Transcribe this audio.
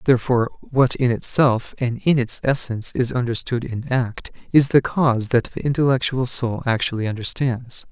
Therefore, what in itself and in its essence is understood in act is the cause that the intellectual soul actually understands.